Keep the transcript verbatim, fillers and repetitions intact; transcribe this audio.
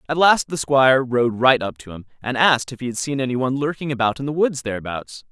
At last the squire rode right up to him, and asked if he had seen anyone lurking about in the woods thereabouts.